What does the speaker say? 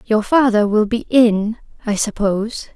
Your father will be in, I suppose?